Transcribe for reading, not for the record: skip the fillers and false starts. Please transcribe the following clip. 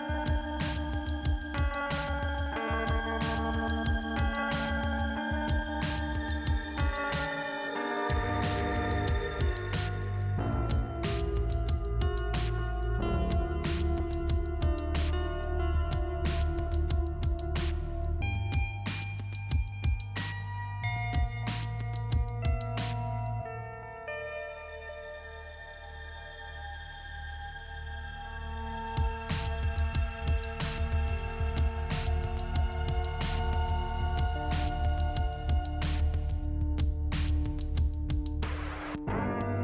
(no speech)